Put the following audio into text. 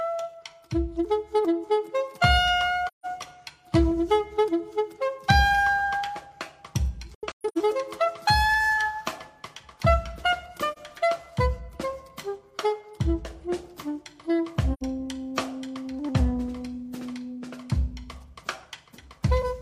(no speech)